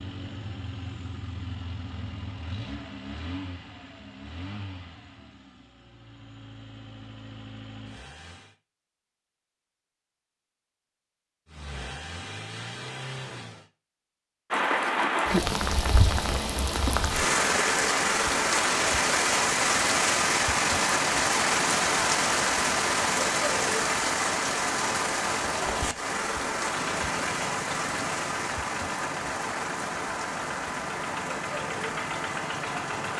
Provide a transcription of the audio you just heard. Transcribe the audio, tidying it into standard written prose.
(no speech)